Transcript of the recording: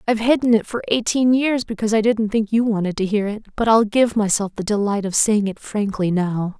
I've hidden it for 18 years because I didn't think you wanted to hear it, but I'll give myself the delight of saying it frankly now.